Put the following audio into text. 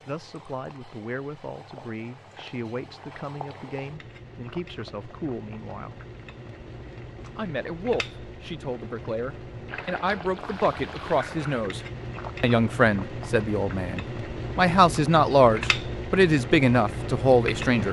Thus supplied with the wherewithal to breathe, she awaits the coming of the game and keeps herself cool meanwhile. I met a wolf, she told the bricklayer, and I broke the bucket across his nose. My young friend, said the old man, my house is not large, but it is big enough to hold a stranger.